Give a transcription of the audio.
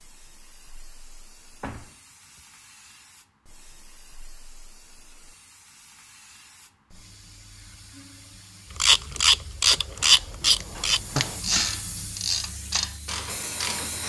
(no speech)